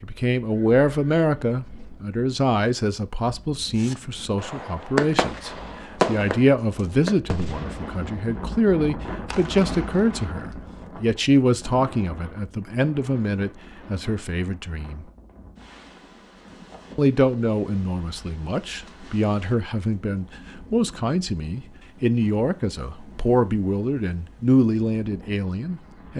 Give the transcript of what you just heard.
He became aware of America under his eyes as a possible scene for social operations. The idea of a visit to the wonderful country had clearly but just occurred to her, yet she was talking of it at the end of a minute as her favorite dream. I don't know enormously much, beyond her having been most kind to me in New York as a poor, bewildered, and newly landed alien,